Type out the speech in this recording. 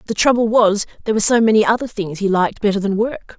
The trouble was, there were so many other things he liked better than work.